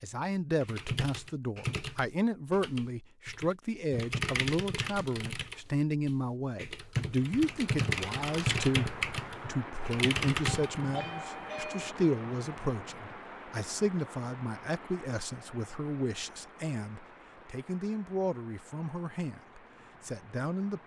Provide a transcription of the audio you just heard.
As I endeavored to pass the door, I inadvertently struck the edge of a little labyrinth standing in my way. Do you think it wise to probe into such matters? Mr. Steele was approaching. I signified my acquiescence with her wishes and, taking the embroidery from her hand, sat down in the